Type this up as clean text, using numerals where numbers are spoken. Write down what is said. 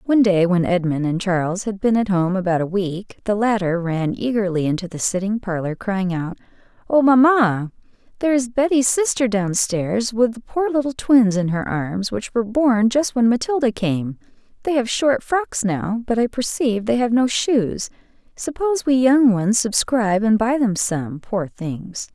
One day when Edmund and Charles had been at home about a week, the latter ran eagerly into the sitting parlor, crying out, "Oh, Mamma! There's Betty's sister downstairs with the poor little twins in her arms, which were born just when Matilda came. They have short frocks now, but I perceive they have no shoes. Suppose we young ones subscribe and buy them some, poor things."